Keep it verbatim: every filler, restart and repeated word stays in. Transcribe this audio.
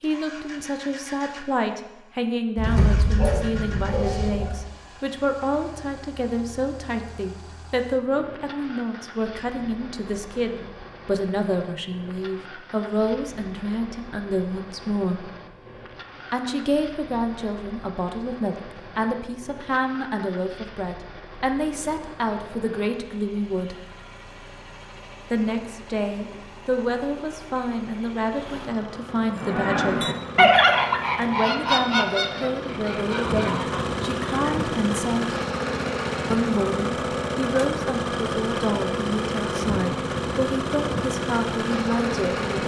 He looked in such a sad plight, hanging downwards from the ceiling by his legs, which were all tied together so tightly that the rope and the knots were cutting into the skin. But another rushing wave arose and dragged him under once more. And she gave her grandchildren a bottle of milk and a piece of ham and a loaf of bread, and they set out for the great gloomy wood. The next day the weather was fine, and the rabbit went out to find the badger. And when the grandmother heard where they were going, she cried and said, "On the morning he rose up before dawn and went outside, for he thought his heart would be lighter